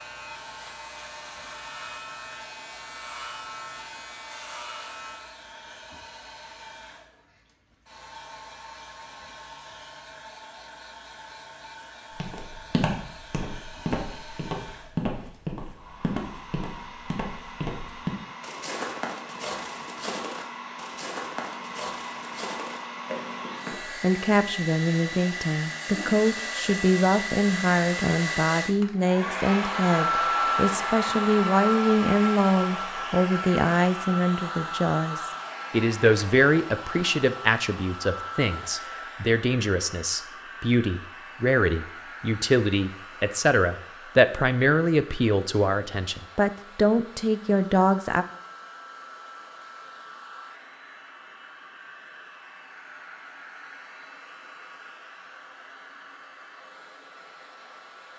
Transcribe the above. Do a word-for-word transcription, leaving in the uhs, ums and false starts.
and capture them in the daytime. The coat should be rough and hard on body, legs, and head, especially wiry and long over the eyes and under the jaws. It is those very appreciative attributes of things, their dangerousness, beauty, rarity, utility, et cetera, that primarily appeal to our attention. But don't take your dogs out.